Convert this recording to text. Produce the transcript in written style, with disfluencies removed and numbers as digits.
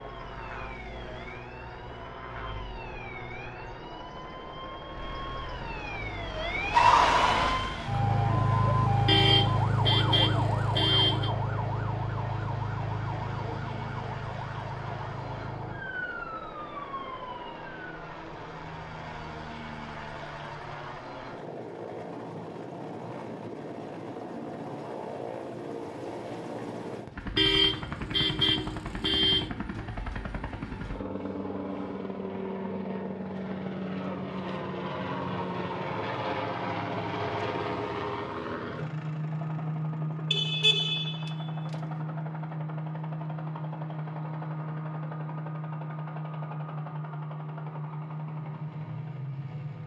(no speech)